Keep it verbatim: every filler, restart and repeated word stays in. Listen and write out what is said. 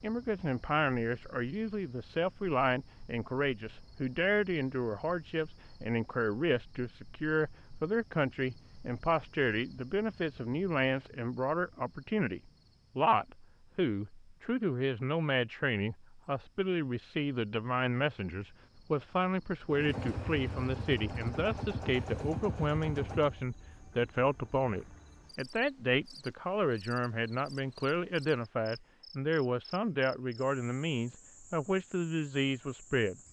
Immigrants and pioneers are usually the self-reliant and courageous who dare to endure hardships and incur risks to secure for their country and posterity the benefits of new lands and broader opportunity. Lot, who, true to his nomad training, hospitably received the divine messengers, was finally persuaded to flee from the city and thus escape the overwhelming destruction that fell upon it. At that date, the cholera germ had not been clearly identified, and there was some doubt regarding the means by which the disease was spread.